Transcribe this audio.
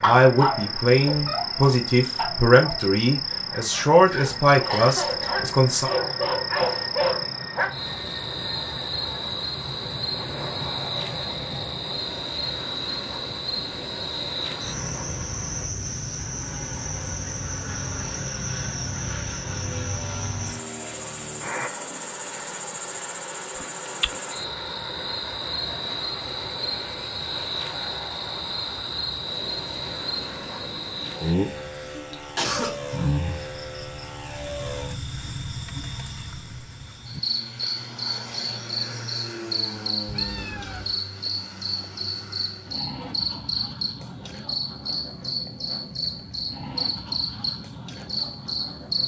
I would be plain, positive, peremptory, as short as pie crust, as concise.